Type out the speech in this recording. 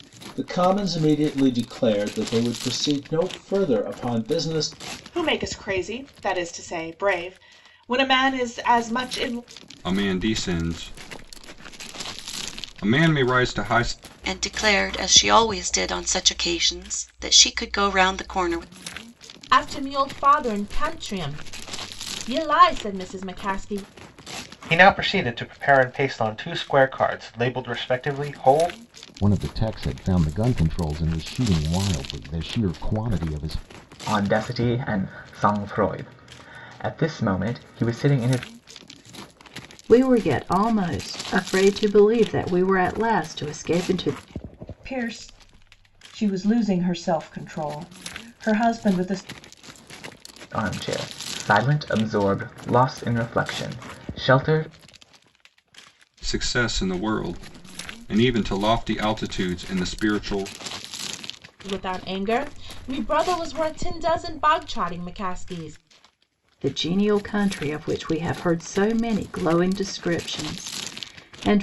The Commons immediately declared that they would proceed no further upon business who make us crazy, that is to say, brave, when a man is as much in... A man descends. A man may rise to high... And declared, as she always did on such occasions, that she could go round the corner. After me old father in Cantrim. Ye lie, said Mrs. McCaskey. He now proceeded to prepare and paste on 2 square cards, labeled respectively, Hold. One of the techs had found the gun controls and was shooting wild with the sheer quantity of his... Audacity and sang-froid. At this moment, he was sitting in his... We were yet almost afraid to believe that we were at last to escape into... Pierce. She was losing her self-control. Her husband with a... Armchair. Silent, absorbed, lost in reflection. Sheltered... Success in the world, and even to lofty altitudes in the spiritual... Without anger, me brother was worth 10 dozen bog-trotting McCaskies. The genial country of which we have heard so many glowing descriptions, and